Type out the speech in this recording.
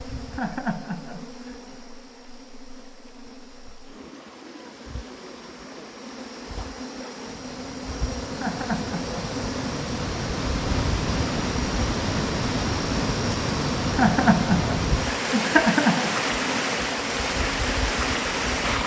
(no speech)